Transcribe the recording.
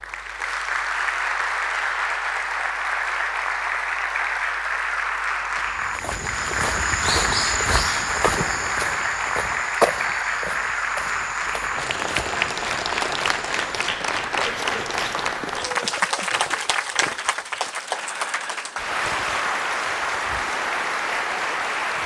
(no speech)